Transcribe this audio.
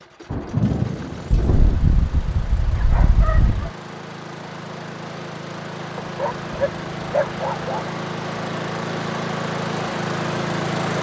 (no speech)